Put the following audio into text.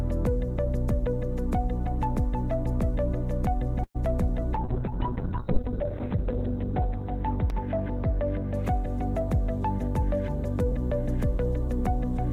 (no speech)